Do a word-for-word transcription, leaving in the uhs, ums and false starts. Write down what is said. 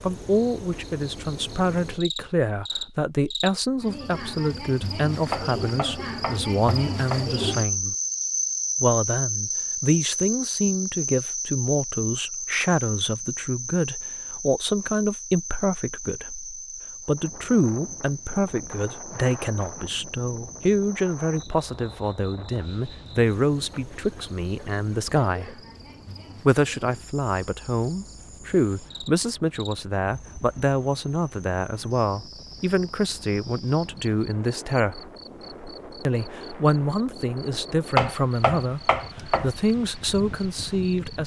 from all which it is transparently clear that the essence of absolute good and of happiness is one and the same. Well then, these things seem to give to mortals shadows of the true good, or some kind of imperfect good. But the true and perfect good they cannot bestow. Huge and very positive although dim, they rose betwixt me and the sky. Whither should I fly but home? True, Missus Mitchell was there, but there was another there as well. Even Christie would not do in this terror. Really, when one thing is different from another, the things so conceived as